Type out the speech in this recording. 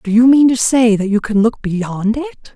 Do you mean to say that you can look beyond it?